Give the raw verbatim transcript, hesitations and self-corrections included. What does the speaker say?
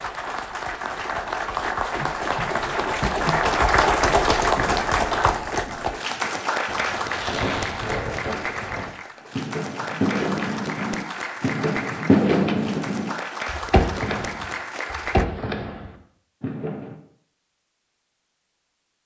(no speech)